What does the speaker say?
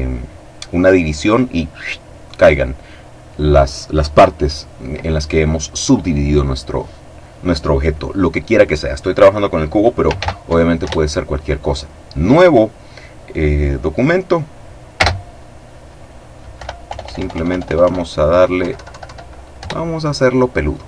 una división y caigan las partes en las que hemos subdividido nuestro objeto, lo que quiera que sea. Estoy trabajando con el cubo, pero obviamente puede ser cualquier cosa. Nuevo documento. Simplemente vamos a hacerlo peludo.